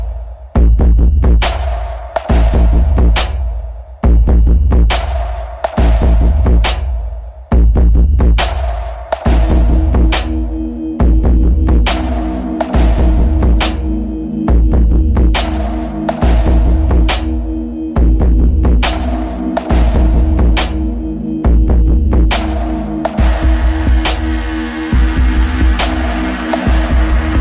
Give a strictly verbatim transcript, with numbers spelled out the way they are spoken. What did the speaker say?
(no speech)